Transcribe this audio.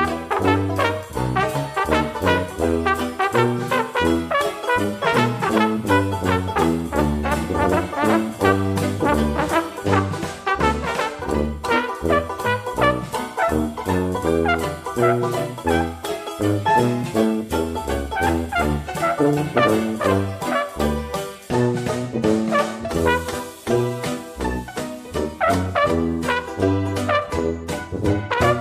(no speech)